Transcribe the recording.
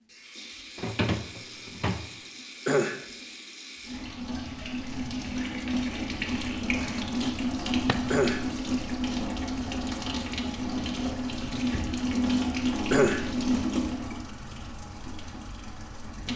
(no speech)